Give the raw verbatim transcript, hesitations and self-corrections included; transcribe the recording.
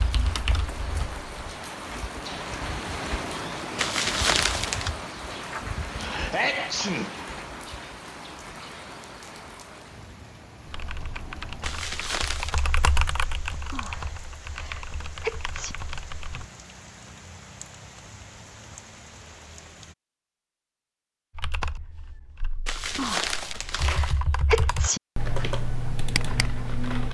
Action!